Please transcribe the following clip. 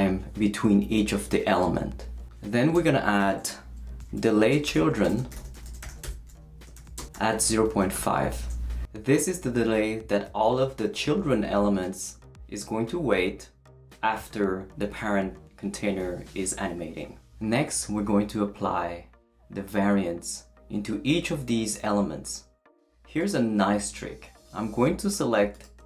between each of the element. Then we're gonna add delay children at 0.5. This is the delay that all of the children elements is going to wait after the parent container is animating. Next, we're going to apply the variance into each of these elements. Here's a nice trick. I'm going to select